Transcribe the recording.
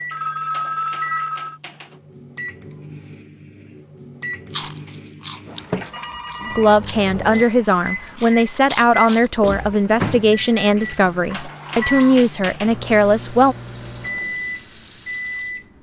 Gloved hand under his arm when they set out on their tour of investigation and discovery. I tried to amuse her in a careless,